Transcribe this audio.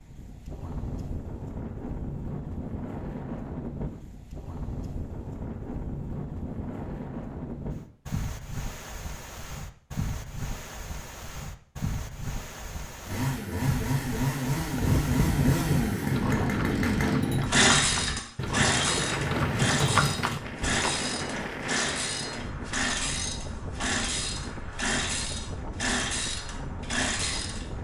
(no speech)